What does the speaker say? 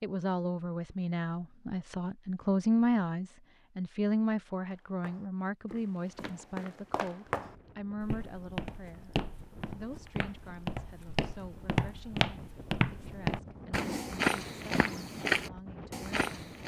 It was all over with me now, I thought, and closing my eyes, and feeling my forehead growing remarkably moist in spite of the cold, I murmured a little prayer. Those strange garments had looked so refreshingly picturesque, and I was longing to wear them.